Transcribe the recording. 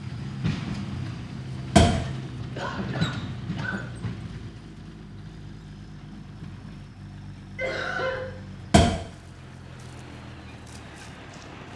(no speech)